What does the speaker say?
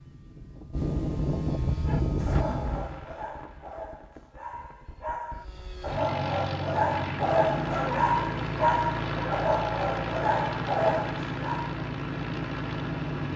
(no speech)